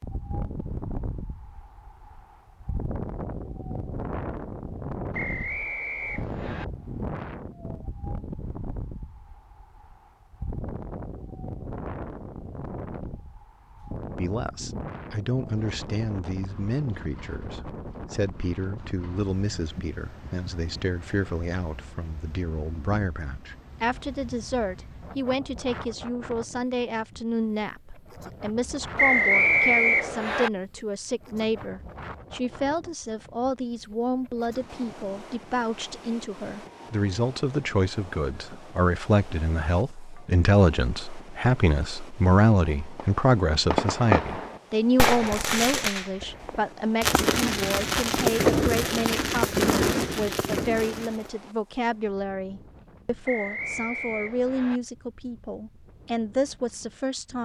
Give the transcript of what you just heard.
Less. I don't understand these men creatures, said Peter to little Mrs. Peter as they stared fearfully out from the dear old briar patch. After the dessert, he went to take his usual Sunday afternoon nap, and Mrs. Kronborg carried some dinner to a sick neighbor. She felt as if all these warm-blooded people debauched into her. The results of the choice of goods are reflected in the health, intelligence, happiness, morality, and progress of society. They knew almost no English, but a Mexican boy can pay a great many compliments with a very limited vocabulary. Before, sound for a really musical people, and this was the first time